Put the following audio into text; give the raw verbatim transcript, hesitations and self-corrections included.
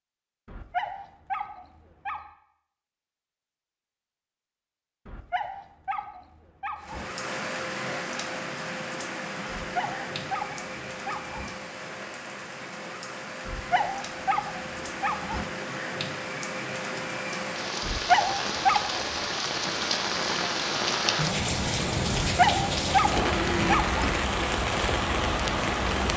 (no speech)